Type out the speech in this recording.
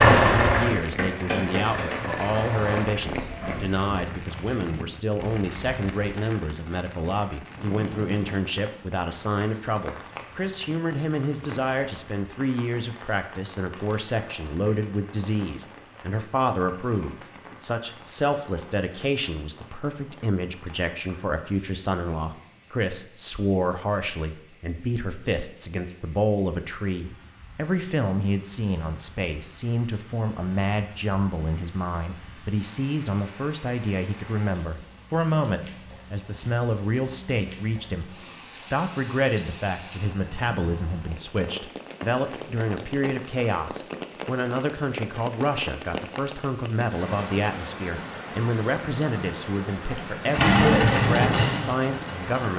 years making him the outlet for all her ambitions, denied because women were still only second-rate members of medical lobby. He went through internship without a sign of trouble. Chris humored him in his desire to spend 3 years of practice in a poor section loaded with disease, and her father approved. Such selfless dedication was the perfect image projection for a future son-in-law. Chris swore harshly and beat her fists against the bole of a tree. Every film he had seen on space seemed to form a mad jumble in his mind, but he seized on the first idea he could remember. For a moment, as the smell of real steak reached him, Doc regretted the fact that his metabolism had been switched. Developed during a period of chaos, when another country called Russia got the first hunk of metal above the atmosphere, and when the representatives who had been picked for every good of the press, science, and government